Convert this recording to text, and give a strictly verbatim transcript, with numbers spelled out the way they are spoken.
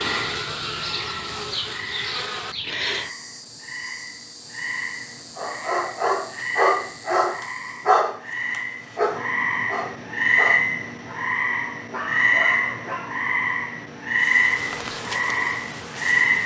(no speech)